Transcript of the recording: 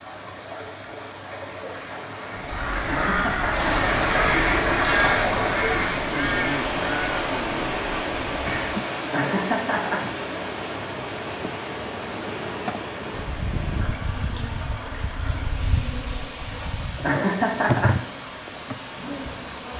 (no speech)